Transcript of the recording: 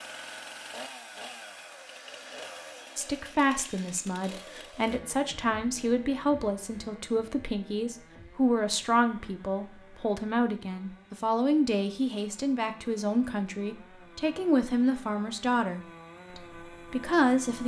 stick fast in this mud, and at such times he would be helpless until 2 of the Pinkies, who were a strong people, pulled him out again. The following day he hastened back to his own country, taking with him the farmer's daughter, because if